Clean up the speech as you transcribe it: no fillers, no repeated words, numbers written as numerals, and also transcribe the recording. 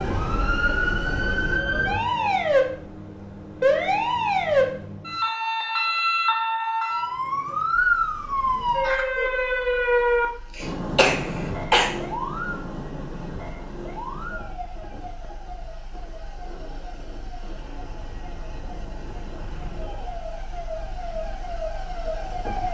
(no speech)